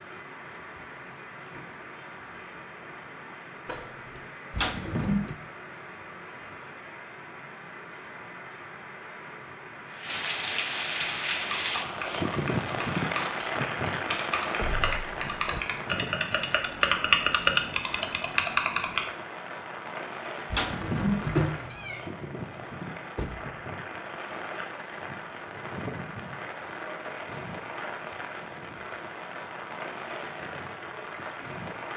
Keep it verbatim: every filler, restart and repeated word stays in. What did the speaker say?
(no speech)